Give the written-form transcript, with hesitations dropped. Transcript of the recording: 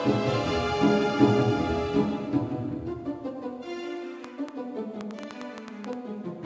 (no speech)